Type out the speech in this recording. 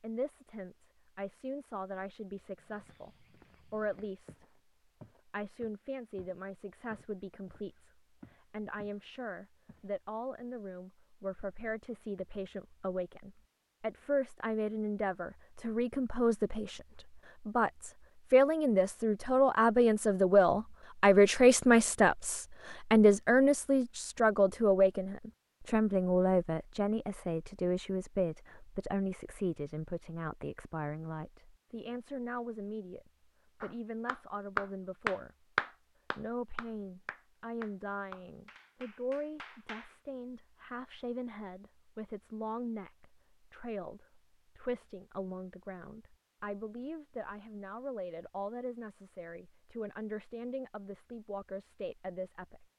In this attempt, I soon saw that I should be successful, or at least, I soon fancied that my success would be complete, and I am sure that all in the room were prepared to see the patient awaken. At first, I made an endeavor to recompose the patient, but, failing in this through total abeyance of the will, I retraced my steps, and as earnestly struggled to awaken him. Trembling all over, Jenny essayed to do as she was bid, but only succeeded in putting out the expiring light. The answer now was immediate, but even less audible than before. "No pain. I am dying." The gory, death-stained, half-shaven head, with its long neck, trailed, twisting along the ground. I believe that I have now related all that is necessary to an understanding of the sleepwalker's state at this epoch.